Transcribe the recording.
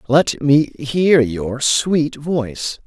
Let me hear your sweet voice.